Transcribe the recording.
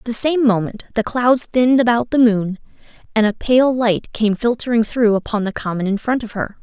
The same moment, the clouds thinned about the moon, and a pale light came filtering through upon the common in front of her.